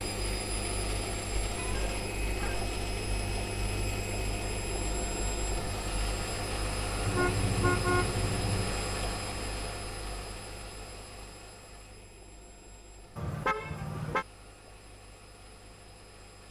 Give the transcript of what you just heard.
(no speech)